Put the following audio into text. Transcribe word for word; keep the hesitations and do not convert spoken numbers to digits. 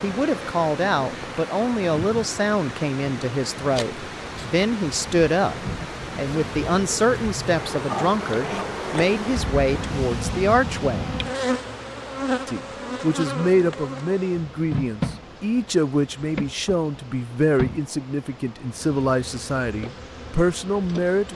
He would have called out, but only a little sound came into his throat. Then he stood up, and with the uncertain steps of a drunkard, made his way towards the archway. Which is made up of many ingredients, each of which may be shown to be very insignificant in civilized society. Personal merit